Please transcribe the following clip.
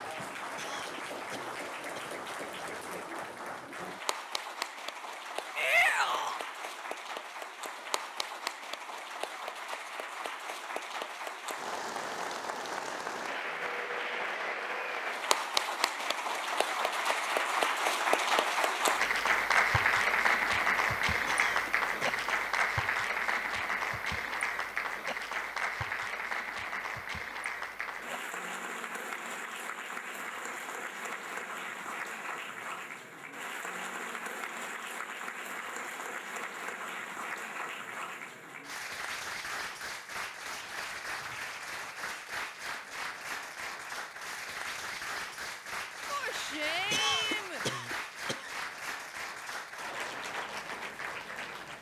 Shame!